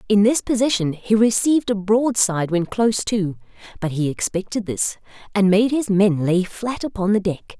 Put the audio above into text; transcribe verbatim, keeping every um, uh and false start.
In this position he received a broadside when close to, but he expected this, and made his men lay flat upon the deck,